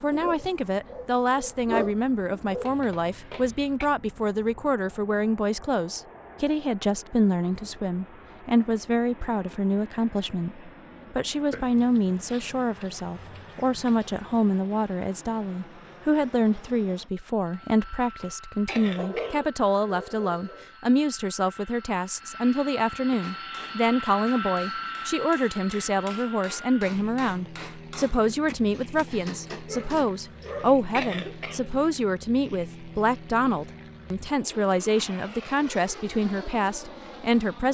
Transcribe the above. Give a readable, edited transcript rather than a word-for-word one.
For now I think of it, the last thing I remember of my former life was being brought before the recorder for wearing boys' clothes. Kitty had just been learning to swim, and was very proud of her new accomplishment. But she was by no means so sure of herself, or so much at home in the water as Dolly, who had learned 3 years before, and practiced continually. Capitola, left alone, amused herself with her tasks until the afternoon. Then, calling a boy, she ordered him to saddle her horse and bring him around. Suppose you were to meet with ruffians. Suppose, oh heaven, suppose you were to meet with Black Donald. Intense realization of the contrast between her past and her present